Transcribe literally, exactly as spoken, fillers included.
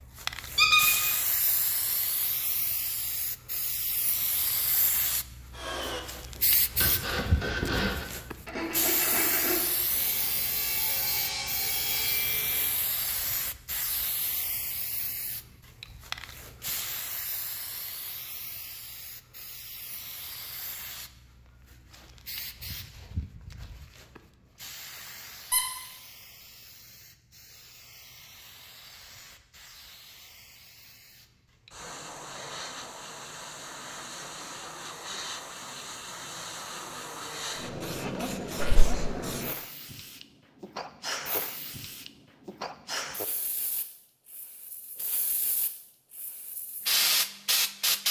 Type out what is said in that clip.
(no speech)